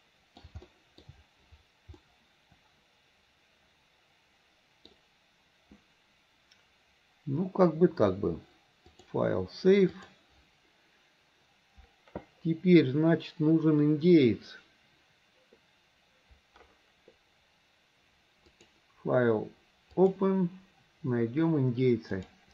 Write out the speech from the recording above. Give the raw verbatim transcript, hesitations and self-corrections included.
Ну, как бы так бы. Файл save. Теперь, значит, нужен индеец. Файл open. Найдем индейца.